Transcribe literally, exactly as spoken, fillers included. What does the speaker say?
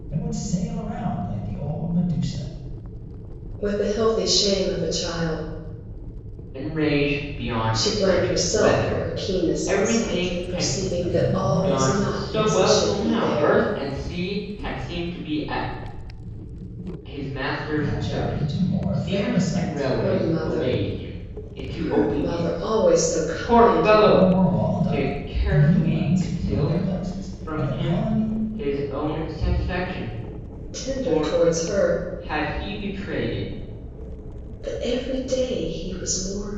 and would sail around like the old Medusa. With the healthy shame of a child. Enraged beyond she blamed herself for her keenness everything perceiving that all was not so well till now. Earth and sea had seemed to be at his master's service. Seamless and railway obeyed him into open mother, always so kind. Poor fellow, to carefully conceal from him his own satisfaction. Tender towards her. Had he betrayed it? But every day he was more